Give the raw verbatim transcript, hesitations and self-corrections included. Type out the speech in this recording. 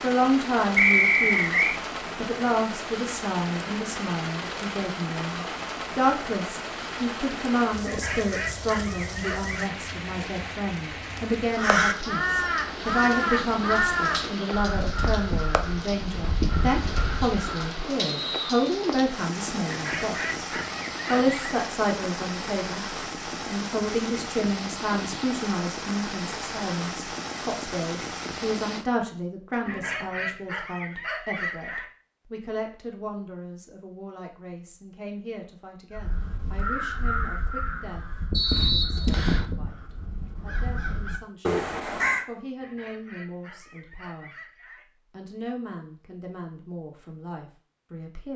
For a long time he refused, but at last, with a sigh and a smile, he gave me one. Doubtless he could command a spirit stronger than the unrest of my dead friend, and again I had peace. But I had become restless and a lover of turmoil and danger. Then Hollisley appeared, holding in both hands a small leather box. Hollis sat sideways on the table, and holding his chin in his hand, scrutinized in intense silence Cotswold, who was undoubtedly the grandest Irish wolfhound ever bred. We collected wanderers of a warlike race and came here to fight again. I wish him a quick death in splendid fight, a death in sunshine, for he had known remorse and power, and no man can demand more from life. Reappear